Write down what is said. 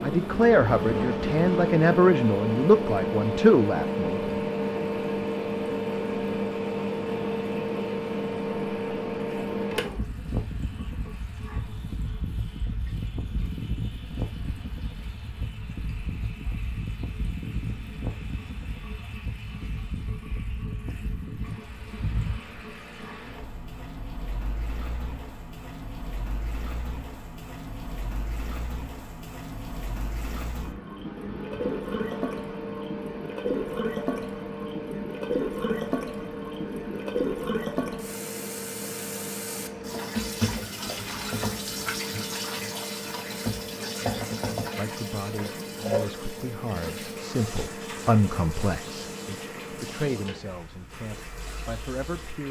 I declare, Hubbard, you're tanned like an aboriginal, and you look like one too, laughed Milt. Simple, uncomplex. They betrayed themselves in camp by forever